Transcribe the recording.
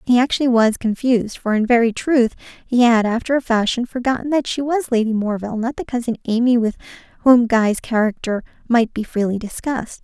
He actually was confused, for in very truth, he had, after a fashion, forgotten that she was Lady Morville, not the cousin Amy with whom Guy's character might be freely discussed.